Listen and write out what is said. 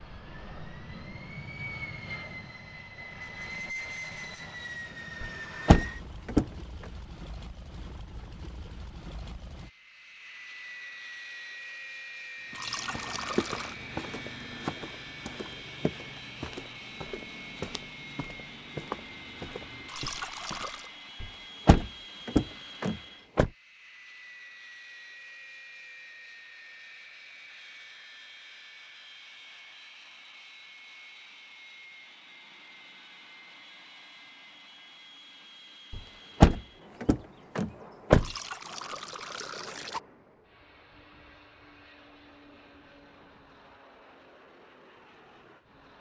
(no speech)